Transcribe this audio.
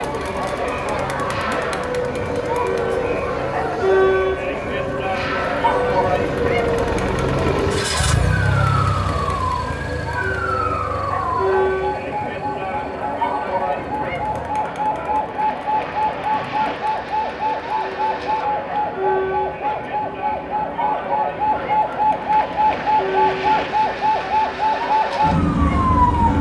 (no speech)